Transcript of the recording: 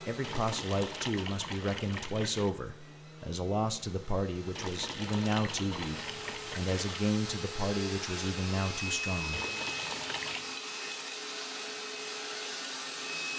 Every proselyte, too, must be reckoned twice over, as a loss to the party which was even now too weak, and as a gain to the party which was even now too strong.